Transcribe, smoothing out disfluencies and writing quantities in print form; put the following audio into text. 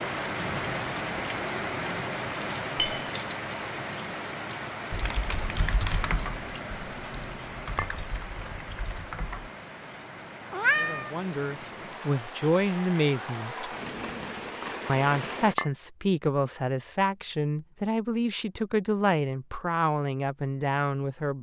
Wonder with joy and amazement. My aunt such unspeakable satisfaction that I believe she took a delight in prowling up and down with her